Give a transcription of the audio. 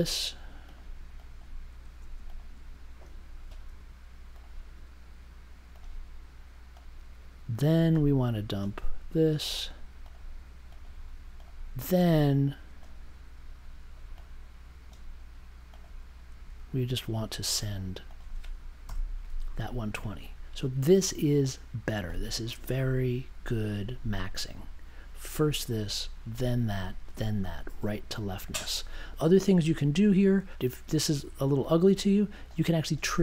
this. Then we want to dump this. Then we just want to send that 120. So this is better. This is very good maxing. First this, then that, right to leftness. Other things you can do here, if this is a little ugly to you, you can actually trim